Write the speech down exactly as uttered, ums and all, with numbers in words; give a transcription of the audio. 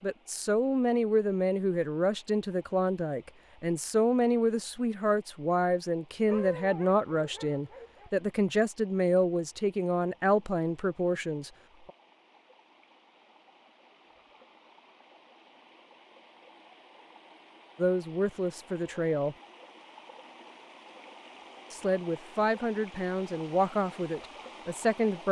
But so many were the men who had rushed into the Klondike, and so many were the sweethearts, wives, and kin that had not rushed in, that the congested mail was taking on alpine proportions. Those worthless for the trail. Sled with five hundred pounds and walk off with it. A second